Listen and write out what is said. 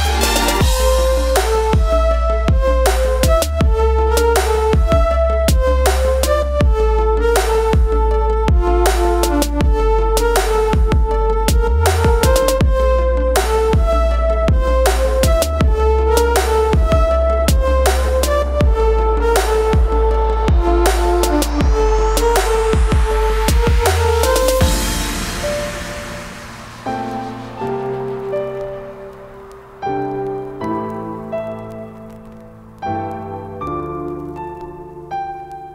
(no speech)